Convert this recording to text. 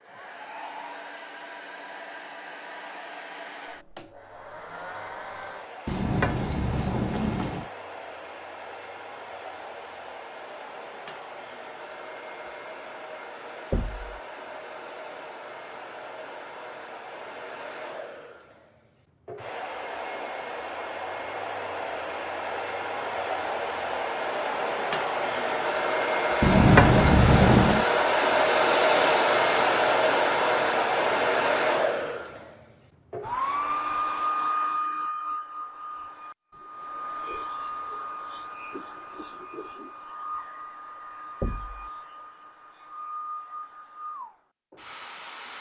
(no speech)